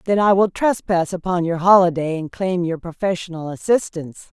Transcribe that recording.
Then I will trespass upon your holiday and claim your professional assistance.